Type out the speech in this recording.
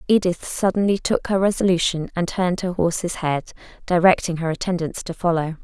Edith suddenly took her resolution and turned her horse's head, directing her attendants to follow.